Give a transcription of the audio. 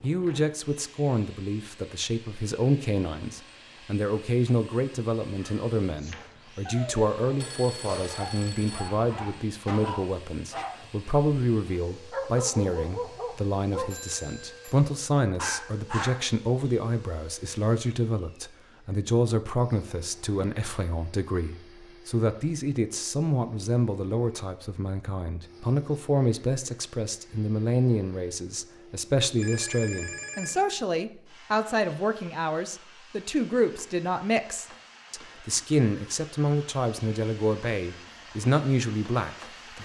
Hugh rejects with scorn the belief that the shape of his own canines and their occasional great development in other men are due to our early forefathers having been provided with these formidable weapons, will probably reveal, by sneering, the line of his descent. Frontal sinus, or the projection over the eyebrows, is largely developed, and the jaws are prognathous to an effrayant degree, so that these idiots somewhat resemble the lower types of mankind. Conical form is best expressed in the Melanian races, especially the Australian. And socially, outside of working hours, the two groups did not mix. The skin, except among the tribes in the Delagoa Bay, is not usually black. The